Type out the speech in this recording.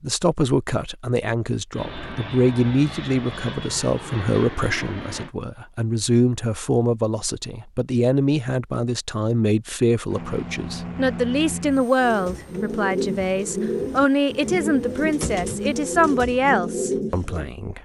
The stoppers were cut and the anchors dropped. The brig immediately recovered herself from her repression, as it were, and resumed her former velocity. But the enemy had by this time made fearful approaches. "Not the least in the world," replied Gervais. "Only it isn't the princess, it is somebody else." I'm playing.